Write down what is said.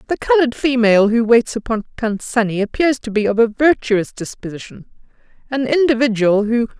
The coloured female who waits upon Kansani appears to be of a virtuous disposition, an individual who